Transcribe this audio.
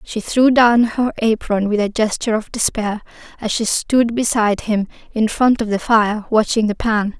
She threw down her apron with a gesture of despair as she stood beside him in front of the fire, watching the pan.